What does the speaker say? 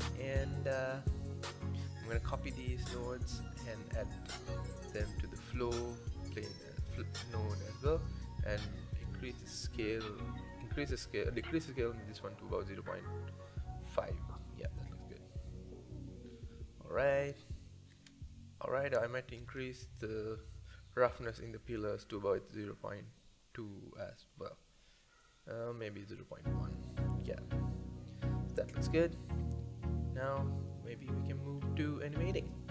and I'm going to copy these nodes and add them to the flow plane node as well, and decrease the scale of this one to about 0.5. Yeah, that looks good. Alright, I might increase the roughness in the pillars to about 0.2 as well. Maybe 0.1. Yeah, that looks good. Now maybe we can move to animating.